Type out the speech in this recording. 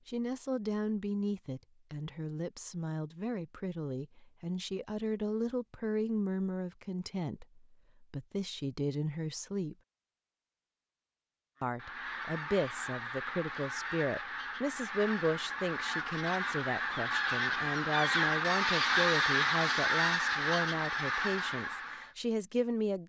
She nestled down beneath it, and her lips smiled very prettily, and she uttered a little purring murmur of content, but this she did in her sleep. Abyss of the critical spirit. Mrs. Wimbush thinks she can answer that question, and as my want of gaiety has at last worn out her patience, she has given me a